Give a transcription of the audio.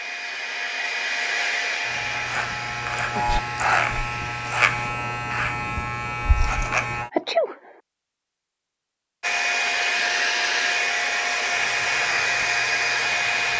Achoo!